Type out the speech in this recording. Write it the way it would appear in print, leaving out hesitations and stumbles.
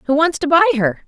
who wants to buy her.